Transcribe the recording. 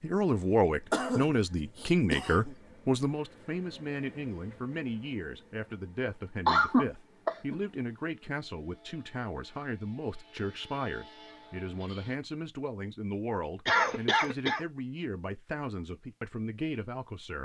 The Earl of Warwick, known as the Kingmaker, was the most famous man in England for many years after the death of Henry V. He lived in a great castle with 2 towers higher than most church spires. It is one of the handsomest dwellings in the world, and is visited every year by thousands of people from the gate of Alcocer.